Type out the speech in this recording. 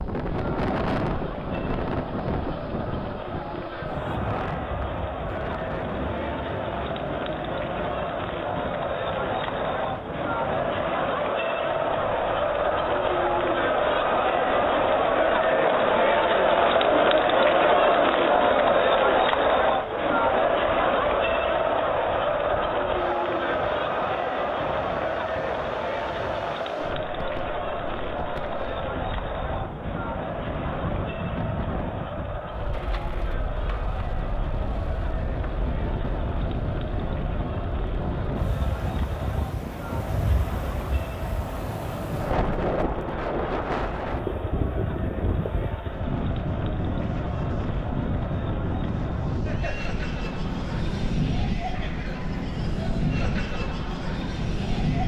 (no speech)